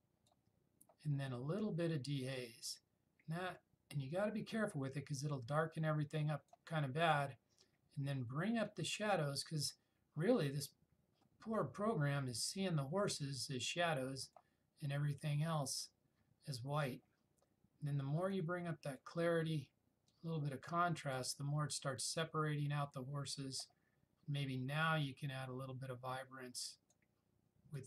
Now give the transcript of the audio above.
and then a little bit of dehaze. And you got to be careful with it because it'll darken everything up kind of bad. And then bring up the shadows, because really this poor program is seeing the horses as shadows and everything else as white. And then the more you bring up that clarity, a little bit of contrast, the more it starts separating out the horses. Maybe now you can add a little bit of vibrance